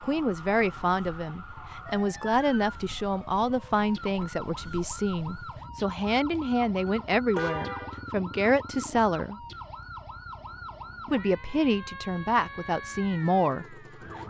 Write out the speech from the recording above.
Queen was very fond of him, and was glad enough to show him all the fine things that were to be seen. So hand in hand they went everywhere, from garret to cellar. It would be a pity to turn back without seeing more.